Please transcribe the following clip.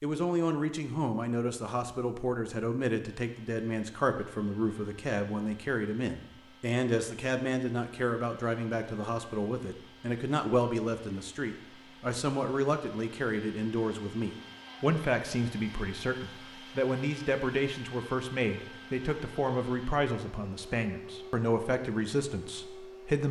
It was only on reaching home I noticed the hospital porters had omitted to take the dead man's carpet from the roof of the cab when they carried him in. And as the cabman did not care about driving back to the hospital with it, and it could not well be left in the street, I somewhat reluctantly carried it indoors with me. One fact seems to be pretty certain, that when these depredations were first made, they took the form of reprisals upon the Spaniards. For no effective resistance, hid